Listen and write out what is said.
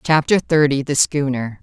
Chapter 30 The Schooner.